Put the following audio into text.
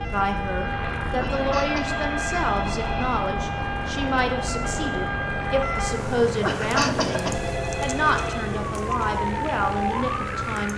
by her that the lawyers themselves acknowledged she might have succeeded if the supposed drowned man had not turned up alive and well in the nick of time